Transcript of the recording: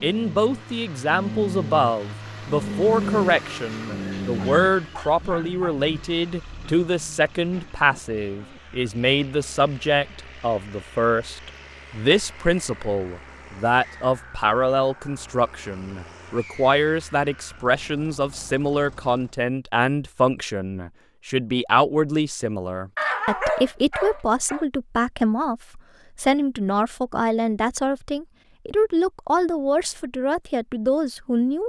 In both the examples above, before correction, the word properly related to the second passive is made the subject of the first. This principle, that of parallel construction, requires that expressions of similar content and function should be outwardly similar. But if it were possible to pack him off, send him to Norfolk Island, that sort of thing, it would look all the worse for Dorothea to those who knew